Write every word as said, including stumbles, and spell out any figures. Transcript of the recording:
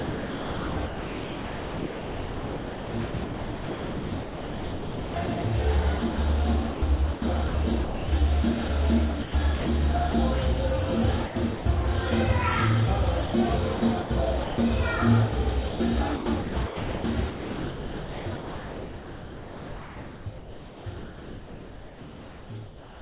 (no speech)